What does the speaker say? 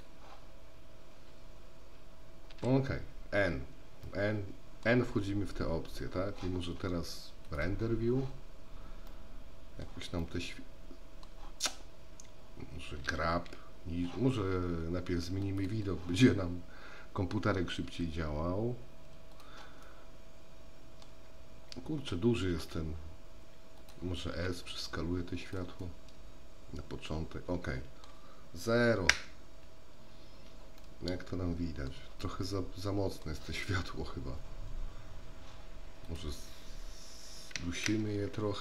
Ok, N wchodzimy w te opcje, tak? I może teraz render view. Jakoś nam te może grab, może najpierw zmienimy widok, będzie nam komputerek szybciej działał. Kurczę, duży jest ten. Może S przeskaluje to światło na początek. Ok, 0. Jak to nam widać? Trochę za mocne jest to światło chyba. Może zdusimy je trochę.